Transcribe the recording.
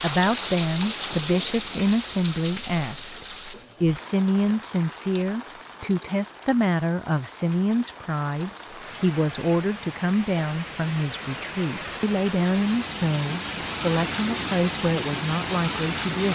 About them the bishops in assembly asked, "Is Simeon sincere?" To test the matter of Simeon's pride, he was ordered to come down from his retreat. He lay down in the snow, selecting a place where it was not likely to drizzle.